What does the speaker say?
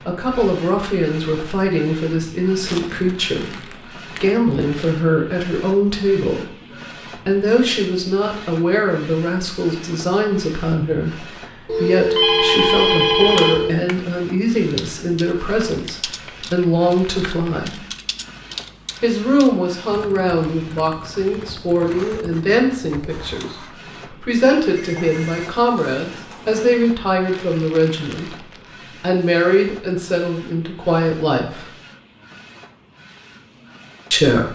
A couple of ruffians were fighting for this innocent creature, gambling for her at her own table. And though she was not aware of the rascals' designs upon her, yet she felt a horror and uneasiness in their presence, and longed to fly. His room was hung round with boxing, sporting, and dancing pictures, presented to him by comrades as they retired from the regiment, and married and settled into quiet life. Chair.